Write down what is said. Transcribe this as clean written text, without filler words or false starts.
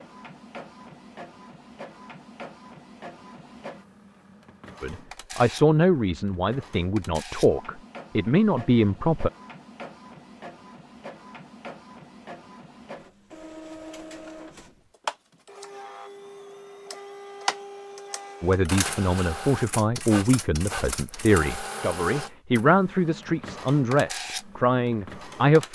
I saw no reason why the thing would not talk. It may not be improper. Whether these phenomena fortify or weaken the present theory. Discovery, he ran through the streets undressed, crying, "I have